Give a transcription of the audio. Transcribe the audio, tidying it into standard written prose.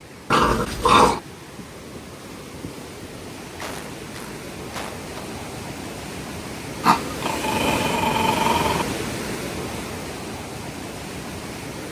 (no speech)